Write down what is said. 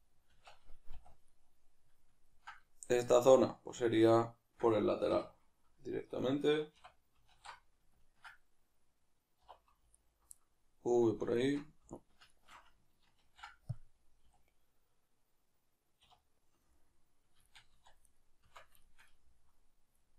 Esta zona pues sería por el lateral directamente. V por ahí.